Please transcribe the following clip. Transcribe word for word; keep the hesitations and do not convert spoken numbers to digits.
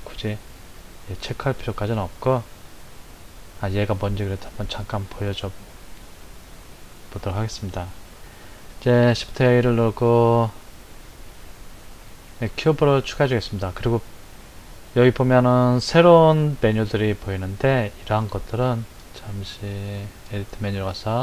굳이 체크할 필요까지는 없고, 아 얘가 뭔지 그래도 한번 잠깐 보여줘 보도록 하겠습니다. 이제 Shift A를 누르고 네, 큐브를 추가해 주겠습니다. 그리고 여기 보면은 새로운 메뉴들이 보이는데, 이러한 것들은 잠시 에디트 메뉴로 가서